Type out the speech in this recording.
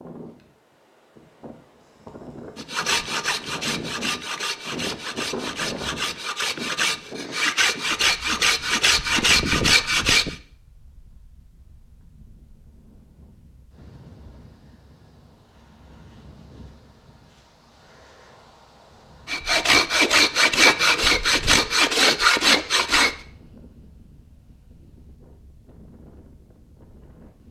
(no speech)